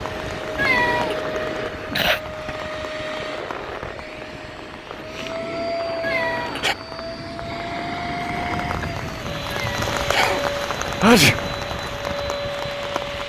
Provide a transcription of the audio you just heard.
Hadi.